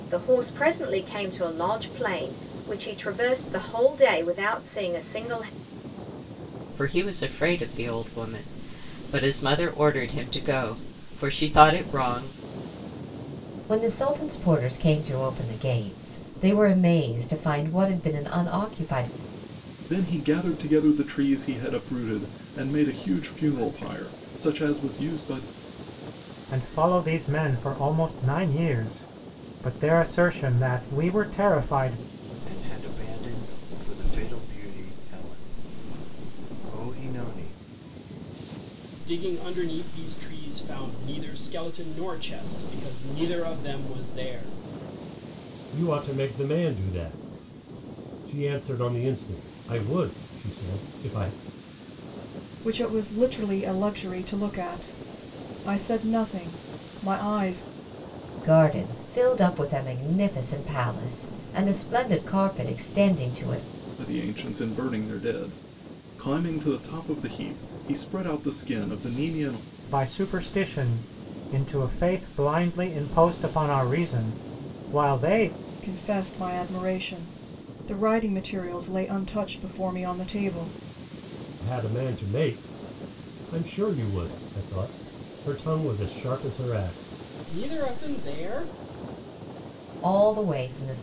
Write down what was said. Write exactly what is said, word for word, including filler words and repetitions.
The horse presently came to a large plain, which he traversed the whole day without seeing a single house, for he was afraid of the old woman. But his mother ordered him to go, for she thought it wrong. When the Sultan's porters came to open the gates, they were amazed to find what had been an unoccupied. Then he gathered together the trees he had uprooted, and made a huge funeral pyre, such as was used by... and followed these men for almost nine years. But their assertion that we were terrified and had abandoned for the fatal beauty Helen. O Hinoni. Digging underneath these trees found neither skeleton nor chest, because neither of them was there. You ought to make the man do that. She answered on the instant. I would, she said, if I... Which it was literally a luxury to look at. I said nothing. My eyes... Garden, filled up with a magnificent palace, and a splendid carpet extending to it. The ancients in burning their dead. Climbing to the top of the heap, he spread out the skin of the Nemean... by superstition, into a faith blindly imposed upon our reason, while they... confessed my admiration. The writing materials lay untouched before me on the table. I had a man to make. I'm sure you would, I thought. Her tongue was as sharp as her axe. Neither of them there? All the way from the